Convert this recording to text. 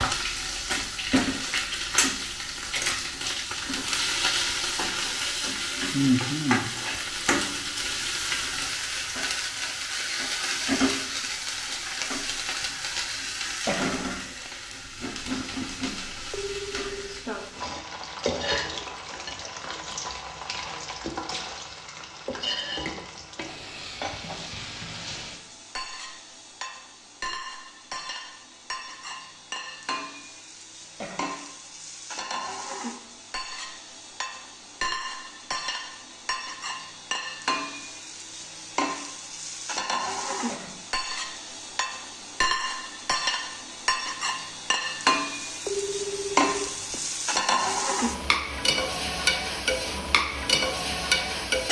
(no speech)